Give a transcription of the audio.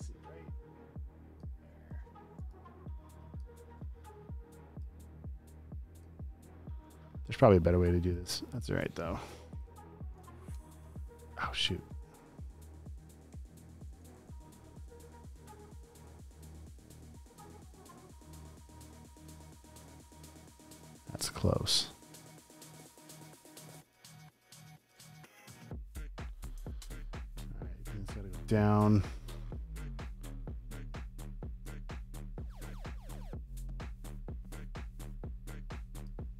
See right there. There's probably a better way to do this. That's all right though. Oh shoot. That's close. All right, it's gotta go down.